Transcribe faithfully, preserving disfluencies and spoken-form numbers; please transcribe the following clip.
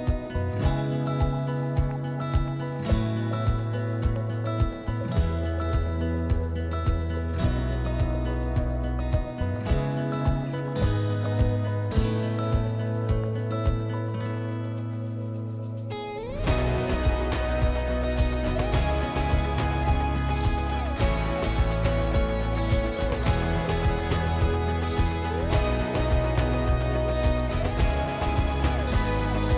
(no speech)